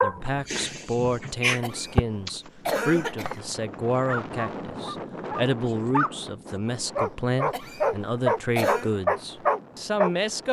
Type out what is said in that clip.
Their packs bore tanned skins, fruit of the saguaro cactus, edible roots of the mescal plant, and other trade goods. Some mescal?